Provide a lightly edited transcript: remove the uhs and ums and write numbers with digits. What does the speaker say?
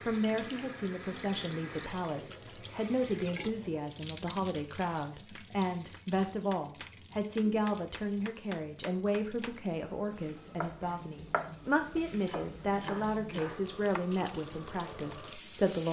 From there he had seen the procession leave the palace, had noted the enthusiasm of the holiday crowd, and, best of all, had seen Galva turn in her carriage and wave her bouquet of orchids at his balcony. "It must be admitted that the latter case is rarely met with in practice," said the lawyer.